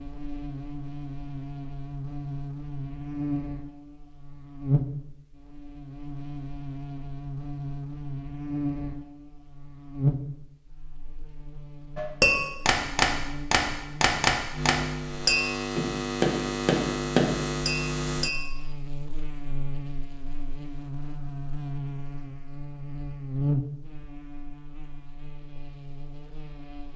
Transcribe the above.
(no speech)